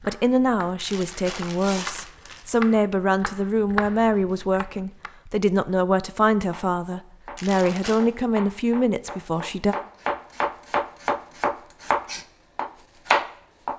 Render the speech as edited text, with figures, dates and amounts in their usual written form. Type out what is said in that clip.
But in an hour she was taken worse. Some neighbour ran to the room where Mary was working. They did not know where to find her father. Mary had only come in a few minutes before she died.